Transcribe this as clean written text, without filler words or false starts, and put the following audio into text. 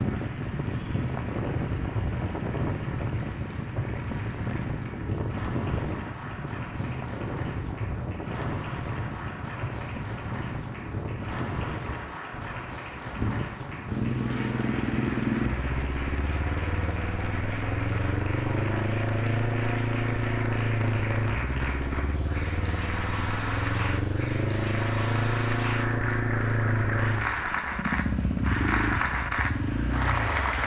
(no speech)